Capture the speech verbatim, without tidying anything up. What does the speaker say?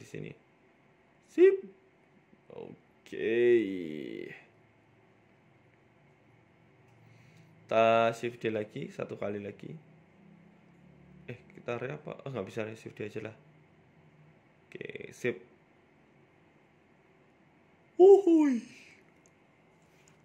di sini. Sip. Oke. Kita shift D lagi satu kali lagi. Eh kita re apa? Oh, nggak bisa re, shift D aja lah. Oke, sip. Uhuy.